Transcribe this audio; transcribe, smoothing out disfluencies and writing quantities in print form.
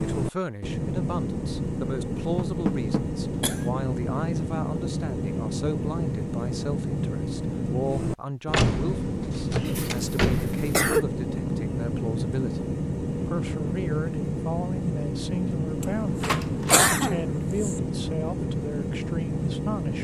It will furnish in abundance the most plausible reasons while the eyes of our understanding are so blinded by self-interest or unjust willfulness as to be incapable of detecting their plausibility. Persevered in following that singular boundary which had revealed itself to their extreme astonishment.